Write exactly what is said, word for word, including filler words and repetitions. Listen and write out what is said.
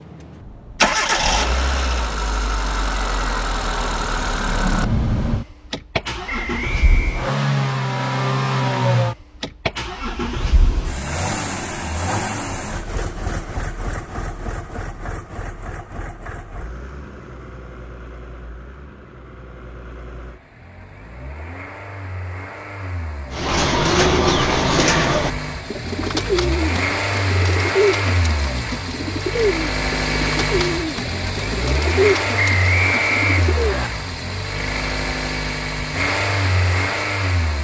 (no speech)